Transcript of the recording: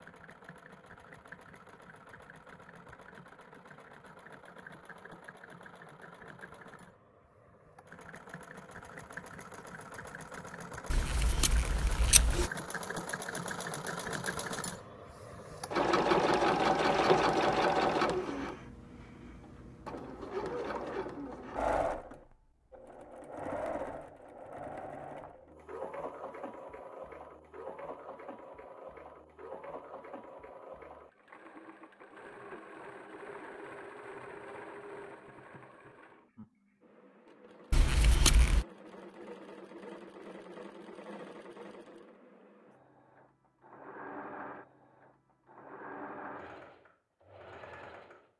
(no speech)